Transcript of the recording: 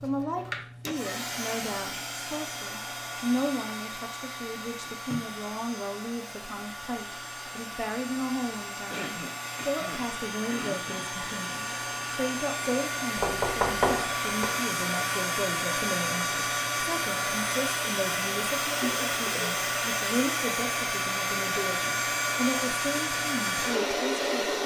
From a like fear, no doubt, scarcely, no one may touch the food which the king of long ago leaves upon his plate. It is buried in a hole in the ground. Philip cast a very look at his companion, for he felt so kindly that himself didn't feel in that great day that the man answered. Second, insist in those municipal institutions which limit the despotism of the nobility, and at the same time show a taste